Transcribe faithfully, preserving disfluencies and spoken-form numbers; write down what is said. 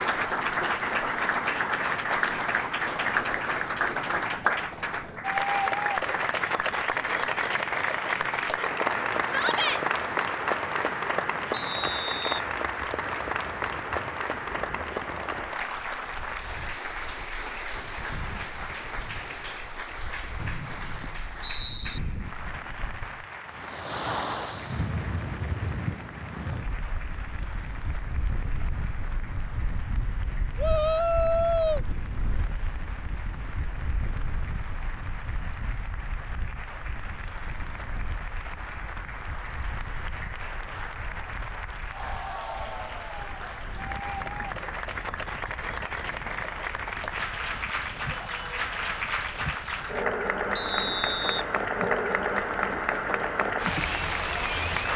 (no speech)